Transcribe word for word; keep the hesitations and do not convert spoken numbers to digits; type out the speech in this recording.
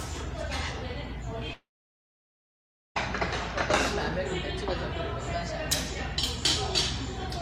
(no speech)